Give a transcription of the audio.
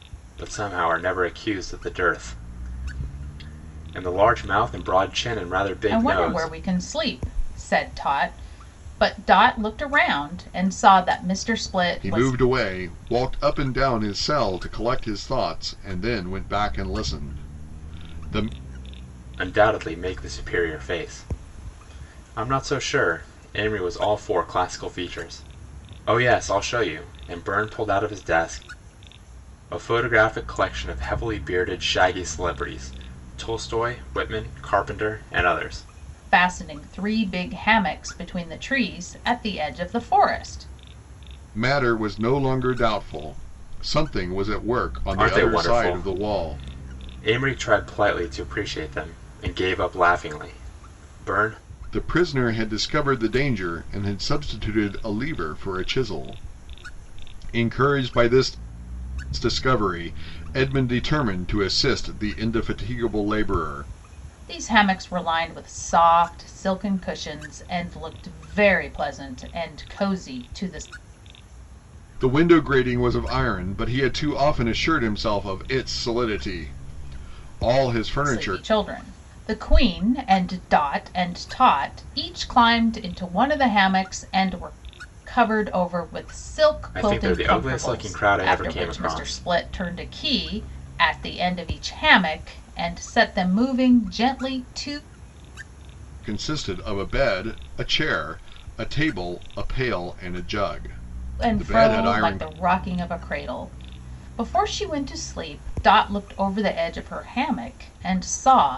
but somehow are never accused of the dearth. And the large mouth and broad chin and rather big nose. I wonder where we can sleep, said Tot. But Dot looked around and saw that Mr. Split was... He moved away, walked up and down his cell to collect his thoughts, and then went back and listened. Undoubtedly make the superior face. I'm not so sure. Amory was all for classical features. Oh yes, I'll show you. And Byrne pulled out of his desk a photographic collection of heavily bearded, shaggy celebrities. Tolstoy, Whitman, Carpenter, and others. Fastening 3 big hammocks between the trees at the edge of the forest. Matter was no longer doubtful. Something was at work on the other side of the wall. Amory tried politely to appreciate them, and gave up laughingly. Byrne? The prisoner had discovered the danger and had substituted a lever for a chisel. Encouraged by this discovery, Edmund determined to assist the indefatigable laborer. These hammocks were lined with soft, silken cushions and looked very pleasant and cozy to the... The window grating was of iron, but he had too often assured himself of its solidity. All his furniture... Children. The Queen and Dot and Tot each climbed into one of the hammocks and were covered over with silk quilted comfortables. I think they're the ugliest looking crowd I ever came across. Mr. Split turned a key at the end of each hammock and set them moving gently to... Consisted of a bed, a chair, a table, a pail, and a jug. And fro like the rocking of a cradle. Before she went to sleep, Dot looked over the edge of her hammock and saw